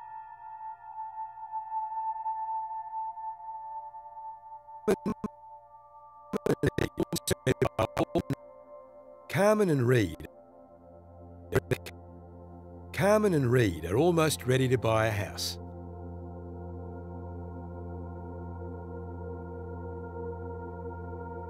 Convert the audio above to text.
Carmen and Reed are almost ready to buy a house.